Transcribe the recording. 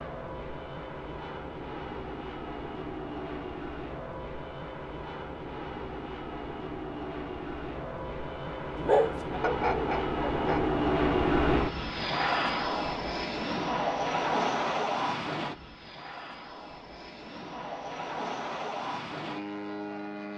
(no speech)